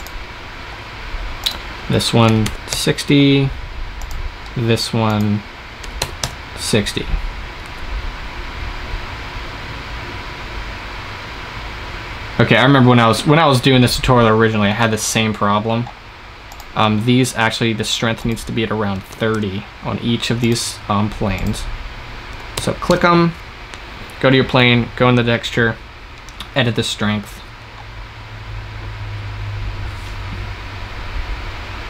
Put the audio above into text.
This one 60, this one 60. Okay, I remember when I was doing this tutorial originally, I had the same problem. These actually, the strength needs to be at around 30 on each of these planes. So click them, go to your plane, go in the texture, edit the strength.